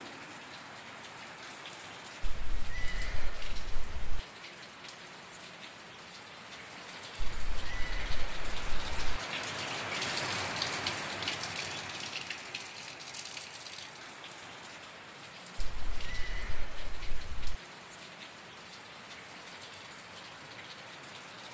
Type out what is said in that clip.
(no speech)